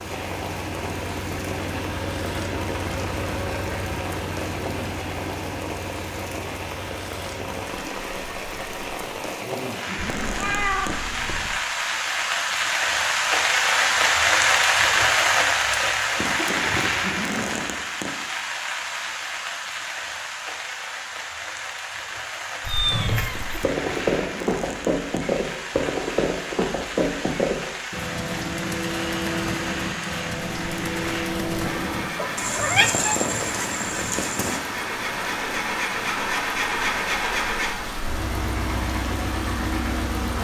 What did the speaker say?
(no speech)